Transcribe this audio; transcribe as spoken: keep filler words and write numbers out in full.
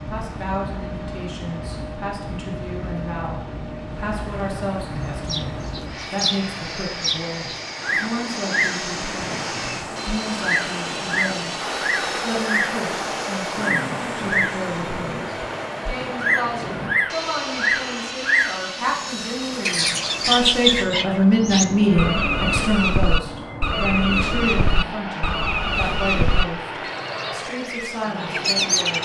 Past vows and invitations, past interview and vow, past what ourselves can estimate. That makes the quick avoid. Ones like these we play. Ones like these we learn. Let them push and cling to the forward ways. James Clausen, come on, you twin cities are captains in the ring. Far safer of a midnight meeting, external ghost, than an interior confronting that brighter host. Streets of silence.